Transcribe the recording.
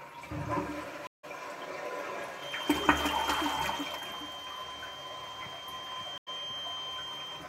(no speech)